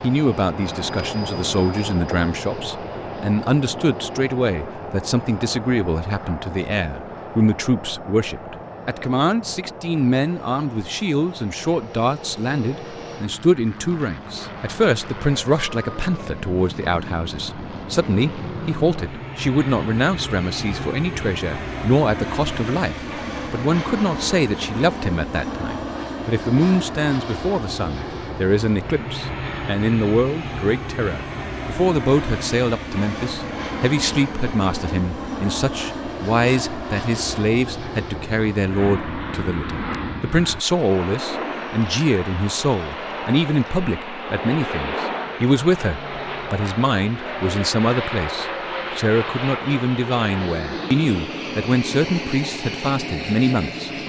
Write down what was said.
He knew about these discussions of the soldiers in the dram shops, and understood straight away that something disagreeable had happened to the heir, whom the troops worshipped. At command, 16 men armed with shields and short darts landed and stood in 2 ranks. At first, the prince rushed like a panther towards the outhouses. Suddenly, he halted. She would not renounce Ramesses for any treasure, nor at the cost of life. But one could not say that she loved him at that time. But if the moon stands before the sun, there is an eclipse, and in the world great terror. Before the boat had sailed up to Memphis, heavy sleep had mastered him in such wise that his slaves had to carry their lord to the litter. The prince saw all this, and jeered in his soul, and even in public, at many things. He was with her, but his mind was in some other place. Sarah could not even divine where. He knew that when certain priests had fasted many months,